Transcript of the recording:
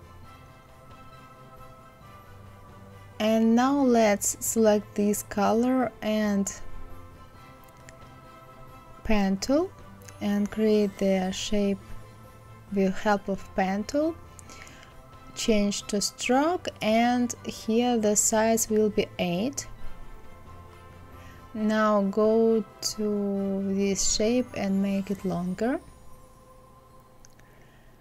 And now let's select this color and pen tool and create the shape with help of pen tool. Change to stroke, and here the size will be 8. Now go to this shape and make it longer.